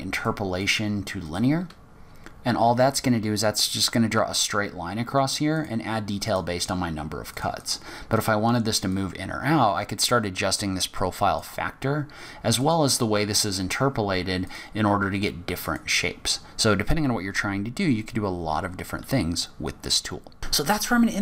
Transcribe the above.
interpolation to linear. And all that's going to do is that's just going to draw a straight line across here and add detail based on my number of cuts. But if I wanted this to move in or out, I could start adjusting this profile factor as well as the way this is interpolated in order to get different shapes. So depending on what you're trying to do, you can do a lot of different things with this tool. So that's where I'm going to end